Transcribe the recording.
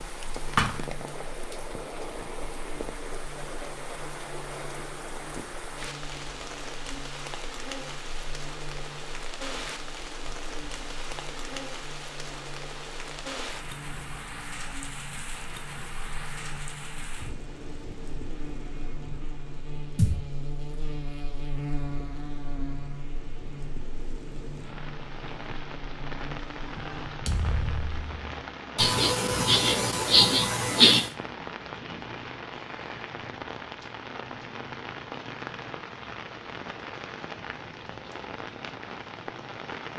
(no speech)